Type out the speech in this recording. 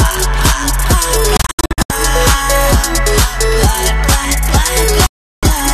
(no speech)